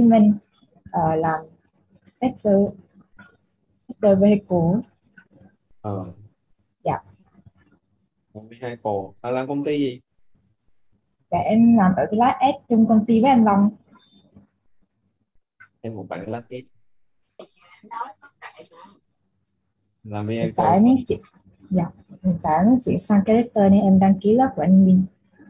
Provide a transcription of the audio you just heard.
mình làm tester vehicle. Dạ. Vehicle. Làm công ty gì? Dạ em làm ở cái lab S trong công ty với anh Long. Thêm một bạn lab S. Làm vehicle. Dạ. Hiện tại nó chuyển sang character nên em đăng ký lớp của anh Minh.